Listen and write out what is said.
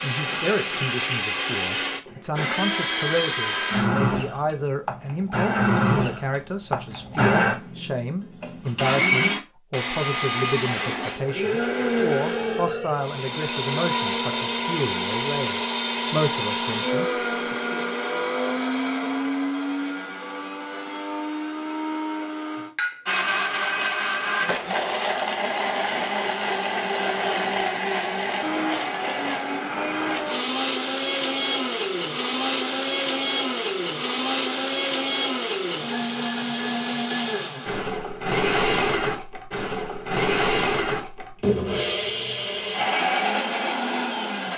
In hysteric conditions of fear, its unconscious correlative may be either an impulse of similar character, such as fear, shame, embarrassment, or positive libidinous excitation, or hostile and aggressive emotions such as fury or rage. Most of us, for instance,